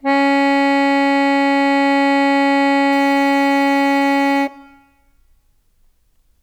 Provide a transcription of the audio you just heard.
(no speech)